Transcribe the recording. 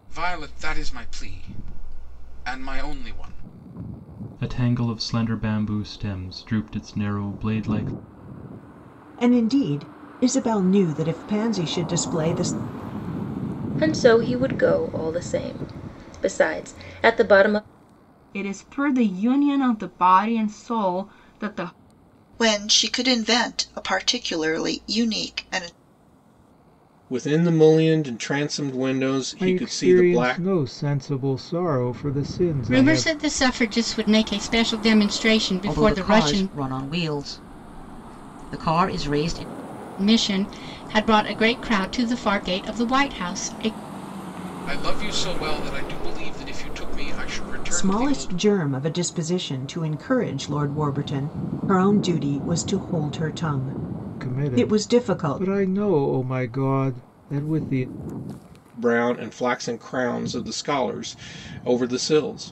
Violet, that is my plea, and my only one. A tangle of slender bamboo stems drooped its narrow, blade-like... And indeed, Isabel knew that if Pansy should display this... And so he would go all the same. Besides, at the bottom of... It is through the union of the body and soul that the... When she could invent a particularly unique and... Within the mullioned and transomed windows, he could see the black... no sensible sorrow for the sins. Rumors that the suffragists would make a special demonstration before the Russian... run on wheels. The car is raised in... mission had brought a great crowd to the far gate of the White House. I love you so well that I do believe that if you took me, I should return... Smallest germ of a disposition to encourage Lord Warburton, her own duty was to hold her tongue. Committed. It was difficult. But I know, oh my God, that with the brown and flaxen crowns of the scholars over the sills.